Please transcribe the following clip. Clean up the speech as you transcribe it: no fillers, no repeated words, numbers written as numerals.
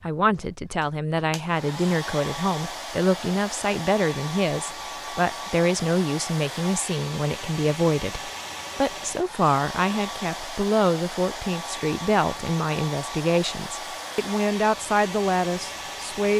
I wanted to tell him that I had a dinner coat at home that looked enough sight better than his, but there is no use in making a scene when it can be avoided. But so far I had kept below the 14th Street belt in my investigations. It wind outside the lattice, swayed